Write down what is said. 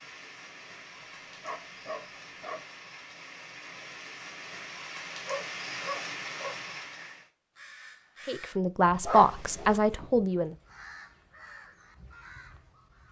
Take from the glass box, as I told you in the